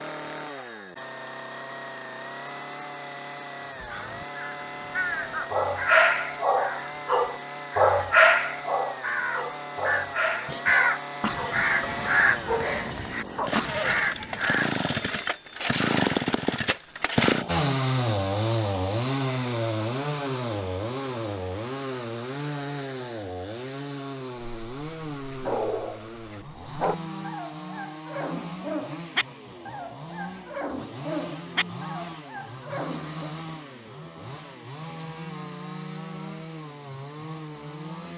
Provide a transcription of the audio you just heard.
(no speech)